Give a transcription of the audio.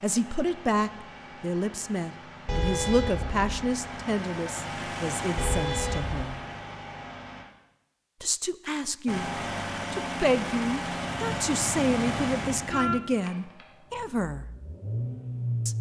As he put it back, their lips met, and his look of passionate tenderness was incense to her. Just to ask you, to beg you, not to say anything of this kind again, ever.